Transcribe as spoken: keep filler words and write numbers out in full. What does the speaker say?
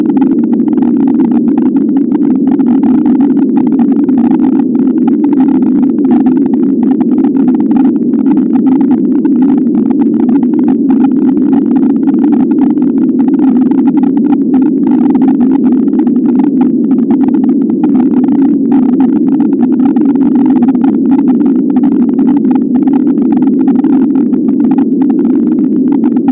(no speech)